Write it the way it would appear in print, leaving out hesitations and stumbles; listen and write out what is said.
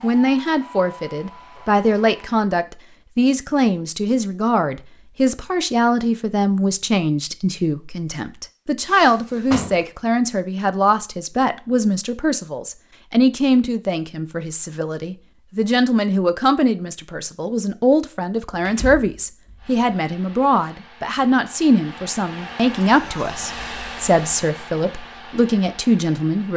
when they had forfeited, by their late conduct, these claims to his regard, his partiality for them was changed into contempt. The child for whose sake Clarence Hervey had lost his bet was Mr. Percival's, and he came to thank him for his civility. The gentleman who accompanied Mr. Percival was an old friend of Clarence Hervey's. He had met him abroad, but had not seen him for some making up to us, said Sir Philip, looking at two gentlemen who